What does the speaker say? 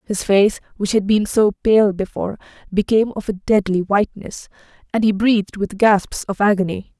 His face, which had been so pale before, became of a deadly whiteness, and he breathed with gasps of agony.